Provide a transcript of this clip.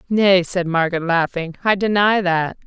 "Nay," said Margaret, laughing, "I deny that.